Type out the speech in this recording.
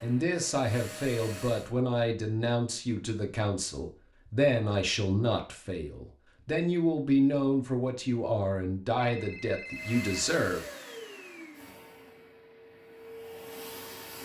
In this I have failed, but when I denounce you to the council, then I shall not fail. Then you will be known for what you are and die the death that you deserve.